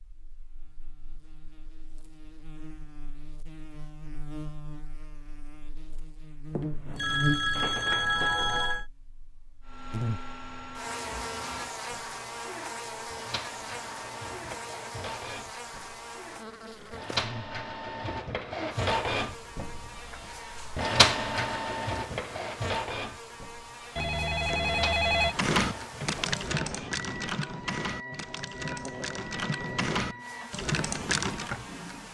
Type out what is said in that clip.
(no speech)